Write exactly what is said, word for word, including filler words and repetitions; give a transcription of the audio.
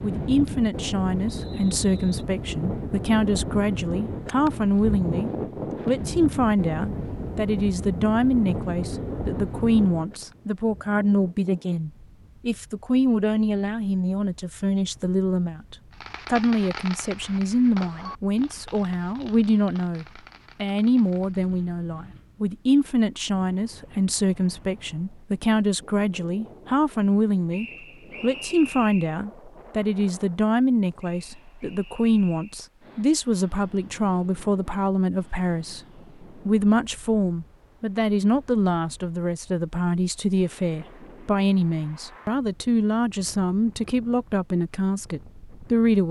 With infinite shyness and circumspection, the Countess gradually, half unwillingly, lets him find out that it is the diamond necklace that the Queen wants. The poor Cardinal bid again. If the Queen would only allow him the honour to furnish the little amount. Suddenly a conception is in the mind. Whence or how, we do not know, any more than we know life. With infinite shyness and circumspection, the Countess gradually, half unwillingly, lets him find out that it is the diamond necklace that the Queen wants. This was a public trial before the Parliament of Paris, with much form, but that is not the last of the rest of the parties to the affair, by any means. Rather too large a sum to keep locked up in a casket. The reader